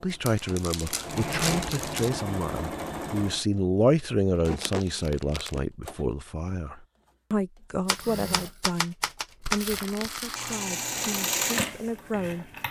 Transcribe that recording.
Please try to remember, we're trying to trace a man who was seen loitering around Sunnyside last night before the fire. My God, what have I done? And with an awful cry, between a stoop and a groan,